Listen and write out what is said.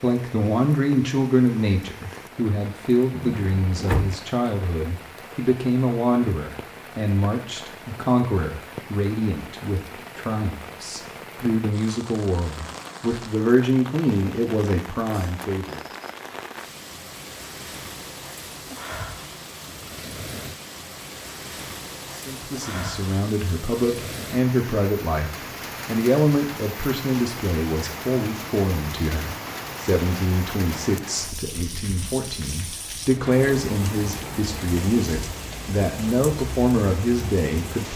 Like the wandering children of nature, who had filled the dreams of his childhood, he became a wanderer and marched a conqueror, radiant with triumphs, through the musical world. With the Virgin Queen, it was a prime favorite. Simplicity surrounded her public and her private life, and the element of personal display was wholly foreign to her. 1726 to 1814 declares in his History of Music that no performer of his day could